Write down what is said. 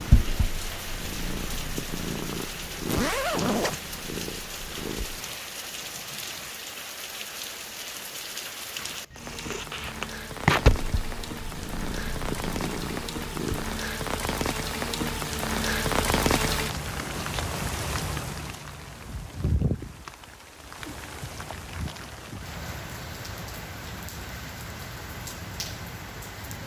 (no speech)